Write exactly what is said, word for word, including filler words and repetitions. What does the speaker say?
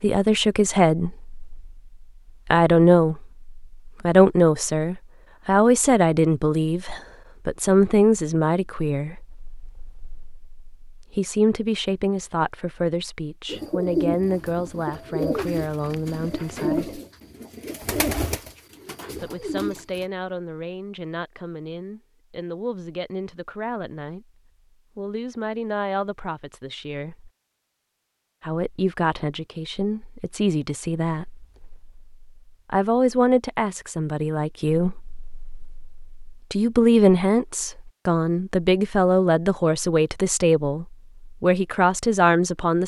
The other shook his head. I don't know. I don't know, sir. I always said I didn't believe, but some things is mighty queer. He seemed to be shaping his thought for further speech, when again the girl's laugh rang clear along the mountainside. But with some a staying out on the range and not coming in, and the wolves a getting into the corral at night, we'll lose mighty nigh all the profits this year. Howitt, you've got an education. It's easy to see that. I've always wanted to ask somebody like you. Do you believe in hants? Gone, the big fellow led the horse away to the stable, where he crossed his arms upon the